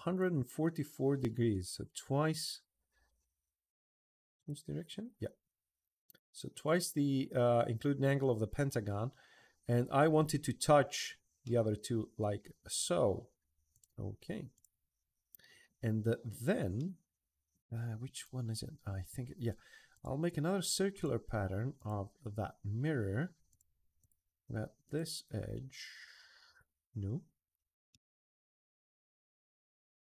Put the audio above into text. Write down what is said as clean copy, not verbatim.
144 degrees, so twice, which direction? Yeah. So twice the included angle of the pentagon, and I wanted to touch the other two like so. Okay. And then, which one is it? I think, yeah, I'll make another circular pattern of that mirror at this edge. No.